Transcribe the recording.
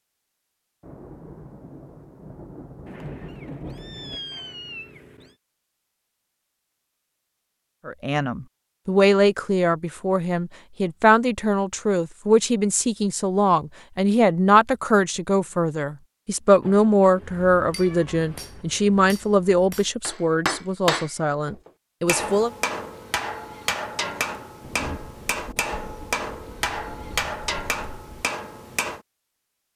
Per annum. The way lay clear before him. He had found the eternal truth for which he had been seeking so long, and he had not the courage to go further. He spoke no more to her of religion, and she, mindful of the old bishop's words, was also silent. It was full of...